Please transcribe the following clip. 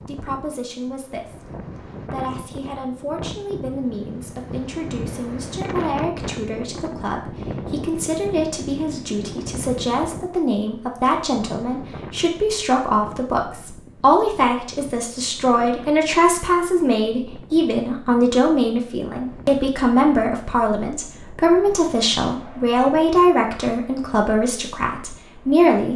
The proposition was this, that as he had unfortunately been the means of introducing Mr. Alaric Tudor to the club, he considered it to be his duty to suggest that the name of that gentleman should be struck off the books. All effect is thus destroyed, and a trespass is made even on the domain of feeling. He had become Member of Parliament, government official, railway director, and club aristocrat, merely